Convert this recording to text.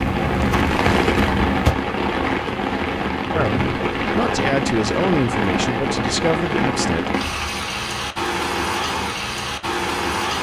Not to add to his own information, but to discover the extent